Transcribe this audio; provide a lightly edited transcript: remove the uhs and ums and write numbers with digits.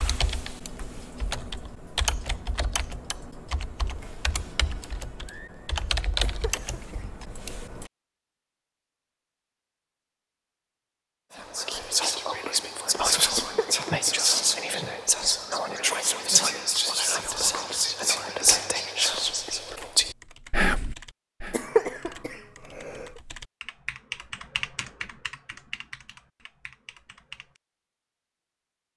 (no speech)